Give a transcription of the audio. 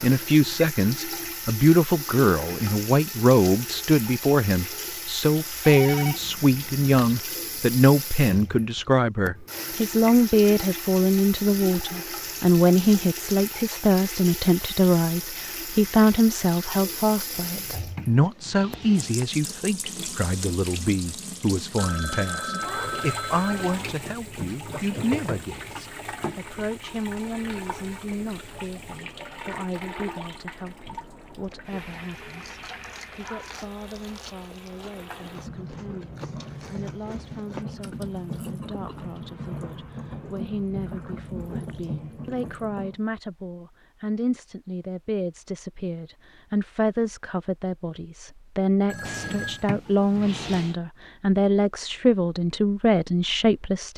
In a few seconds, a beautiful girl in a white robe stood before him, so fair and sweet and young that no pen could describe her. His long beard had fallen into the water, and when he had slaked his thirst and attempted to rise, he found himself held fast by it. "Not so easy as you think," cried the little bee who was flying past. "If I weren't to help you, you'd never guess. Approach him on your knees and do not fear him, for I will be there to help him, whatever happens." He got farther and farther away from his companions, and at last found himself alone in a dark part of the wood, where he never before had been. They cried Matabor, and instantly their beards disappeared, and feathers covered their bodies. Their necks stretched out long and slender, and their legs shriveled into red and shapeless